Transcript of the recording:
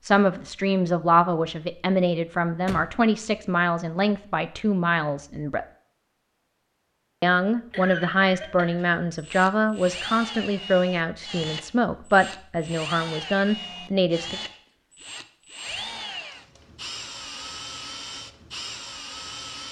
Some of the streams of lava which have emanated from them are 26 miles in length by 2 miles in breadth. Yang, one of the highest burning mountains of Java, was constantly throwing out steam and smoke, but, as no harm was done, the natives...